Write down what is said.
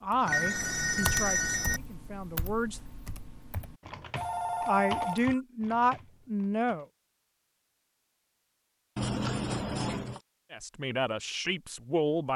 He tried to speak and found the words. I do not know. Nest made out of sheep's wool by